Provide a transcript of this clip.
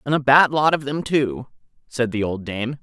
"And a bad lot of them, too," said the old dame.